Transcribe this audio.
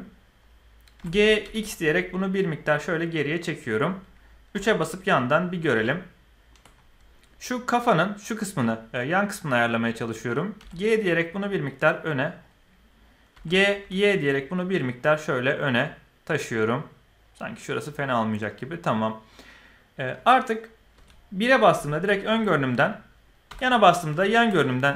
Gx diyerek bunu bir miktar şöyle geriye çekiyorum. 3'e basıp yandan bir görelim. Şu kafanın şu kısmını, yan kısmını ayarlamaya çalışıyorum. G diyerek bunu bir miktar öne. G, Y diyerek bunu bir miktar şöyle öne taşıyorum. Sanki şurası fena olmayacak gibi. Tamam. Artık 1'e bastığımda direkt ön görünümden, yana bastığımda yan görünümden